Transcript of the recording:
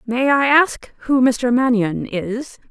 May I ask who Mr. Mannion is?